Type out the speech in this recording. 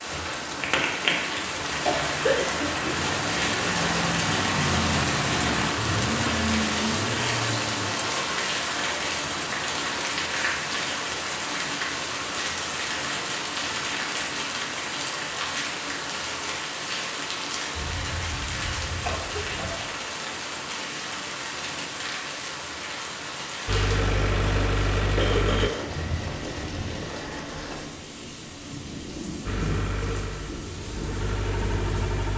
(no speech)